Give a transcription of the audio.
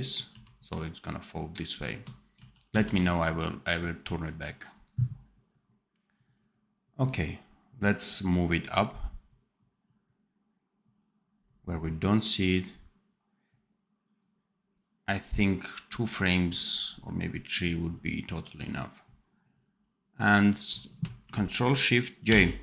so it's gonna fold this way. Let me know, I will turn it back. Okay, let's move it up where we don't see it. I think 2 frames or maybe 3 would be totally enough. And Control Shift J.